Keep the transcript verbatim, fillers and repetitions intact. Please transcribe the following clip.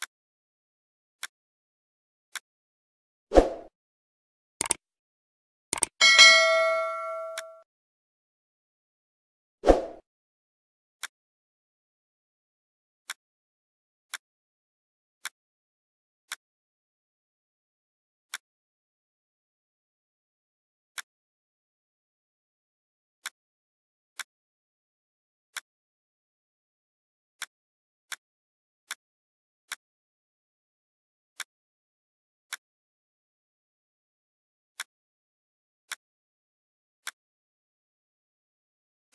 (no speech)